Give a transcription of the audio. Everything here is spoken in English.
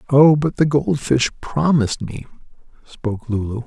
"Oh, but the goldfish promised me," spoke Lulu.